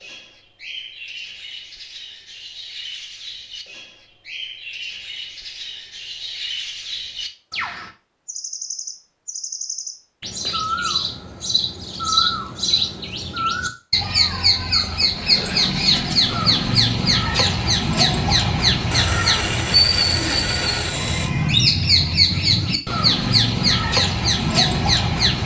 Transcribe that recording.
(no speech)